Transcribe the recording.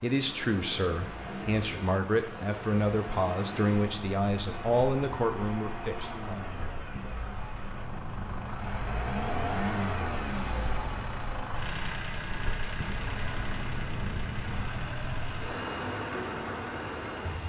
"It is true, sir," answered Margaret, after another pause, during which the eyes of all in the courtroom were fixed upon her.